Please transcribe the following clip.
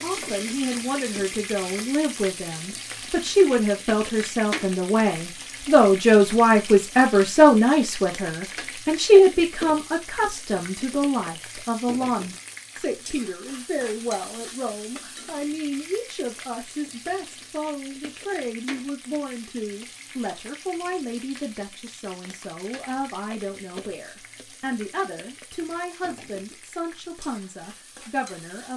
Often he had wanted her to go and live with them, but she would have felt herself in the way, though Joe's wife was ever so nice with her, and she had become accustomed to the life of a lawn. St. Peter is very well at Rome. I mean, each of us is best following the trade he was born to. Letter for my lady the Duchess so-and-so of I don't know where, and the other to my husband Sancho Panza, governor of